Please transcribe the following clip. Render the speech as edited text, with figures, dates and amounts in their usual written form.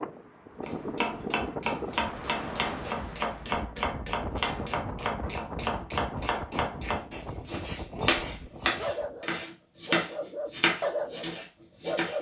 (no speech)